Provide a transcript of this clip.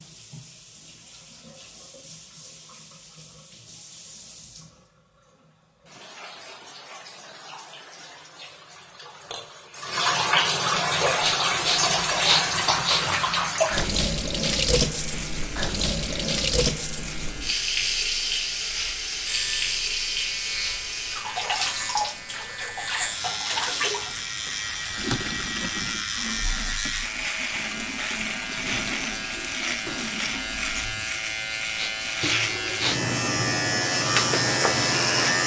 (no speech)